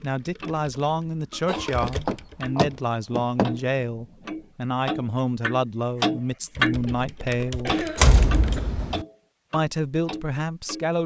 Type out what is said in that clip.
Now Dick lies long in the churchyard, and Ned lies long in jail, And I come home to Ludlow amidst the moonlight pale. Might have built perhaps gallows